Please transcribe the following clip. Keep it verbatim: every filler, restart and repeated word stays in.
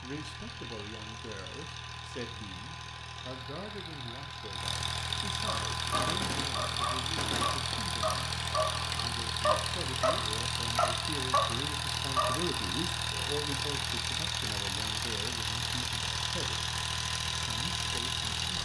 Respectable young girls, said he, are guarded and watched over. Besides, I don't think that they will be able to see them. Either from poverty or from a fear of great responsibilities, or because the seduction of a young girl would not be considered.